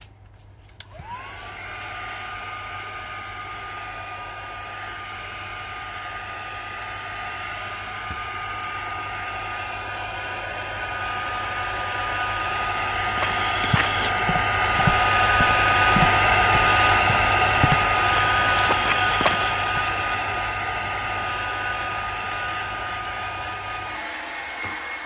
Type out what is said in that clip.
(no speech)